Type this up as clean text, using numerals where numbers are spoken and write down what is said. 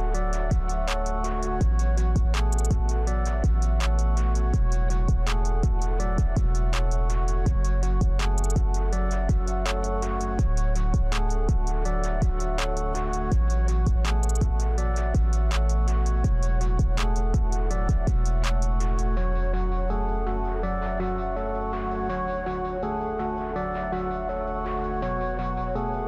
(no speech)